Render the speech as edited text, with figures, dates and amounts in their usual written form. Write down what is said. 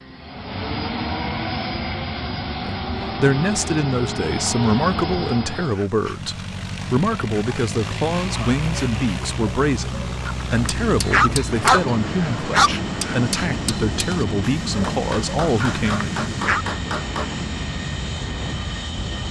There nested in those days some remarkable and terrible birds. Remarkable because their claws, wings, and beaks were brazen, and terrible because they fed on human flesh and attacked with their terrible beaks and claws all who came near them.